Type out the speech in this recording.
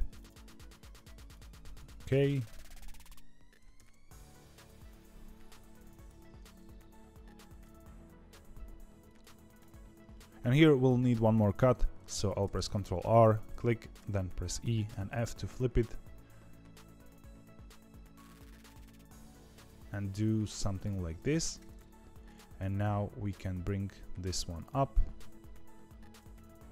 Ok. And here we'll need one more cut, so I'll press Ctrl R, click, then press E and F to flip it. And do something like this. And now we can bring this one up.